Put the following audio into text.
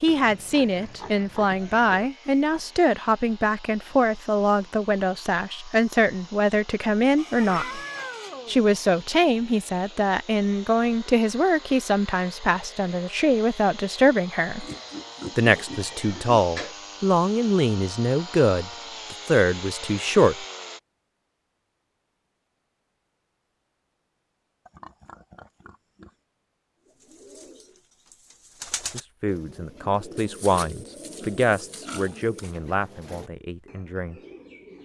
He had seen it in flying by, and now stood hopping back and forth along the window sash, uncertain whether to come in or not. She was so tame, he said, that in going to his work he sometimes passed under the tree without disturbing her. The next was too tall. Long and lean is no good. The third was too short. Foods and the costliest wines. The guests were joking and laughing while they ate and drank.